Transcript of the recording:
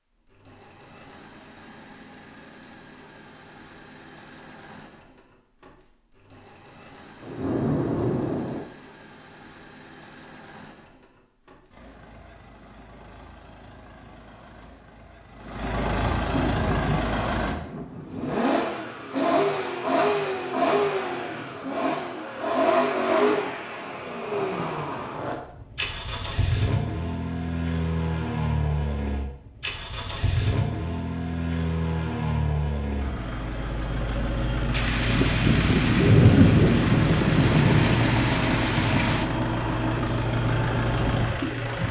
(no speech)